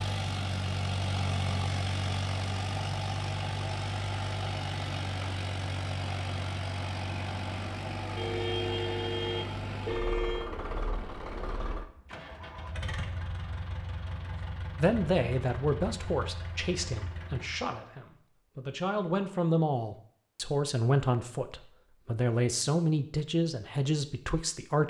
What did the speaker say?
Then they that were best horsed chased him and shot at him. But the child went from them all, his horse, and went on foot. But there lay so many ditches and hedges betwixt the arch